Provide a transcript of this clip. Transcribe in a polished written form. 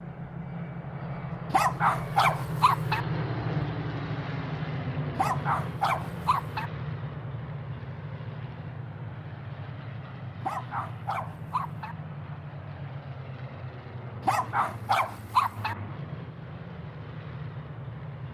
(no speech)